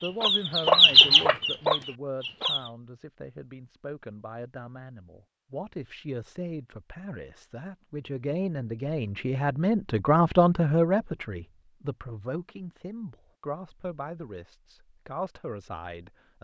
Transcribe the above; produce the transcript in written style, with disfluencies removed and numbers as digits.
There was in her eyes a look that made the words sound as if they had been spoken by a dumb animal. What if she essayed for Paris that which again and again she had meant to graft onto her repertory? The provoking thimble grasped her by the wrists, cast her aside,